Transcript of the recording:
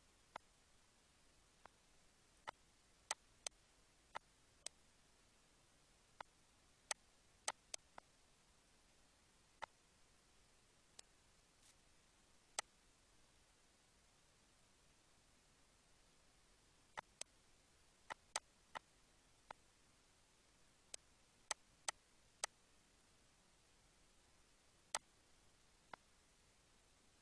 (no speech)